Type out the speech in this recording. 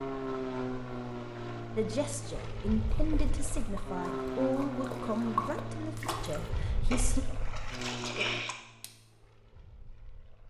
The gesture intended to signify all would come right in the future.